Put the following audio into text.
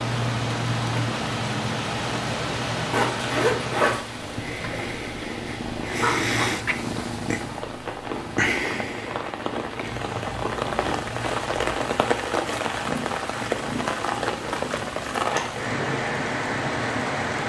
(no speech)